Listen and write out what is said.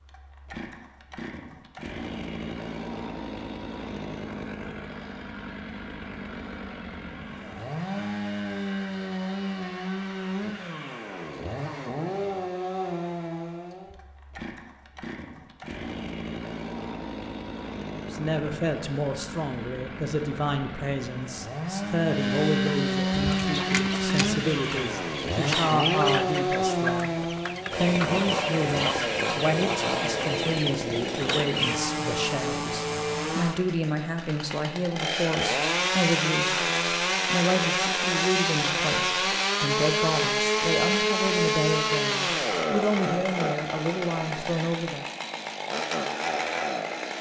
Never felt more strongly as a divine presence, stirring all those sensibilities which are our deepest love. And in these moments, when it spontaneously awakens the shadows. My duty and my happiness lie here with the forest, and with you. My life is simply rooted in this place, and dead bodies lay uncovered in the burial ground, with only here and there a little line thrown over them.